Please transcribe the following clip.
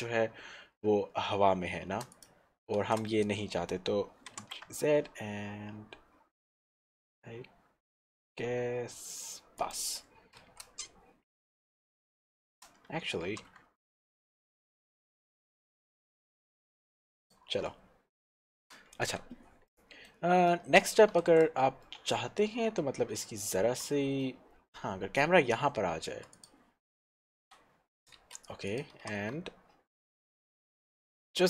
जो है वो हवा में है ना, और हम ये नहीं चाहते। तो Z एंड आई गेस बस एक्चुअली चलो अच्छा नेक्स्ट स्टेप अगर आप चाहते हैं तो मतलब इसकी ज़रा से हाँ अगर कैमरा यहाँ पर आ जाए ओके एंड जो